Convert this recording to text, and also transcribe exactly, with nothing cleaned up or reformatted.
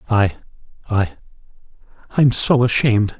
I, I, I'm so ashamed.